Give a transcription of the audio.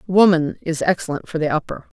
Woman is excellent for the upper.